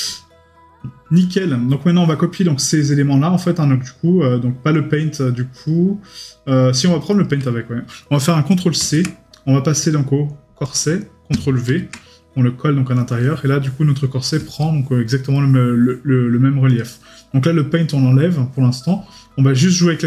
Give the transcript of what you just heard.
Nickel. Donc maintenant on va copier donc ces éléments-là en fait. Hein, donc du coup, donc pas le paint du coup. Si on va prendre le paint avec, ouais. On va faire un CTRL-C. On va passer donc au corset. CTRL-V. On le colle donc à l'intérieur. Et là du coup notre corset prend donc exactement le même relief. Donc là le paint on l'enlève pour l'instant. On va juste jouer avec